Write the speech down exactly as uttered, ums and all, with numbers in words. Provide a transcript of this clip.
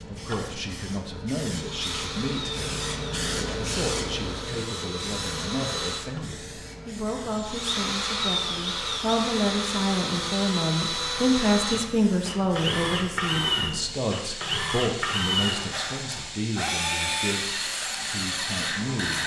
Of course, she could not have known that she should meet him, but the thought that she was capable of loving another offended him. He broke off his sentence abruptly, held the letter silently for a moment, then passed his finger slowly over the seal. And Stubbs, bought from the most expensive dealers in these goods, he quite knew